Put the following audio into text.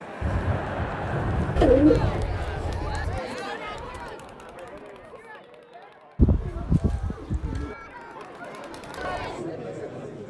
(no speech)